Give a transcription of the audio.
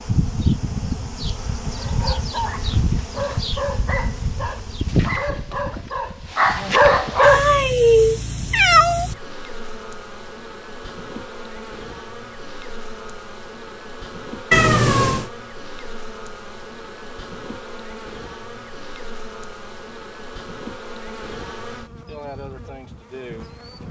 Still had other things to do.